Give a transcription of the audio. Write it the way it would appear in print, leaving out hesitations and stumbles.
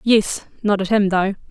Yes, not at him though.